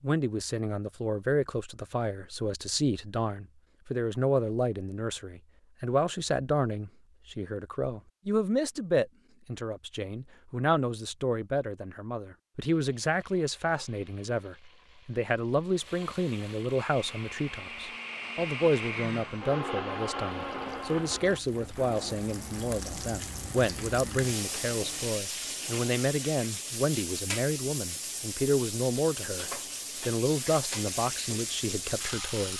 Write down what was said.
Wendy was sitting on the floor very close to the fire so as to see to darn, for there was no other light in the nursery, and while she sat darning, she heard a crow. "You have missed a bit," interrupts Jane, who now knows the story better than her mother. But he was exactly as fascinating as ever, and they had a lovely spring cleaning in the little house on the treetops. All the boys were grown up and done for by this time, so it is scarcely worthwhile saying anything more about them. Went without bringing the careless Troy, and when they met again, Wendy was a married woman, and Peter was no more to her than a little dust in the box in which she had kept her toys.